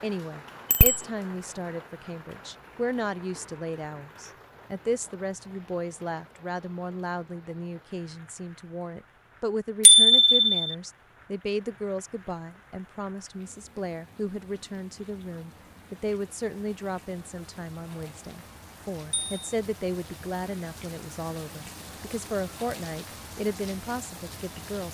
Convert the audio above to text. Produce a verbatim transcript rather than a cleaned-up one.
Anyway, it's time we started for Cambridge. We're not used to late hours. At this, the rest of the boys laughed rather more loudly than the occasion seemed to warrant. But with a return of good manners, they bade the girls goodbye and promised Missus Blair, who had returned to the room, that they would certainly drop in sometime on Wednesday. Ford had said that they would be glad enough when it was all over, because for a fortnight it had been impossible to get the girls